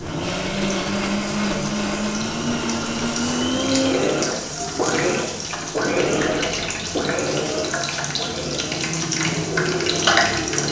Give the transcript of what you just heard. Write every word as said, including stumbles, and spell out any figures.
(no speech)